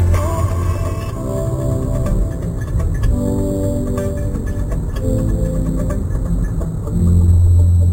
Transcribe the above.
(no speech)